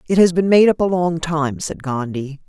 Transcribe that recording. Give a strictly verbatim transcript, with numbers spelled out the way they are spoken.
"It has been made up a long time," said Gandhi.